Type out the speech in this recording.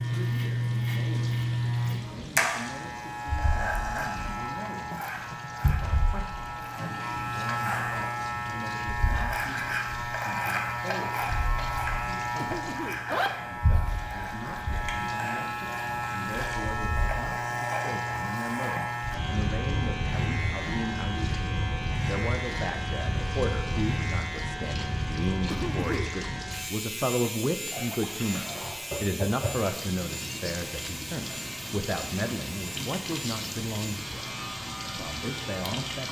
Was a fellow of wit and good humor. It is enough for us to notice affairs that concern us, without meddling with what does not belong to us. While this they all set